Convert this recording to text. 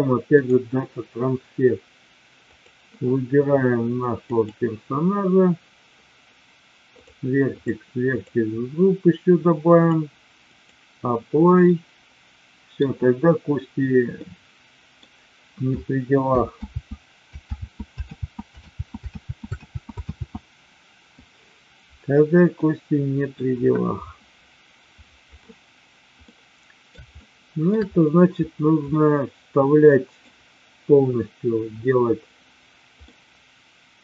Опять же дата трансфер. Выбираем нашего персонажа. Вертекс групп еще добавим. Apply. Все, тогда Кости не при делах. Тогда Кости не при делах. Ну, это значит, нужно вставлять полностью, делать